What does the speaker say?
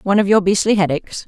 One of your beastly headaches?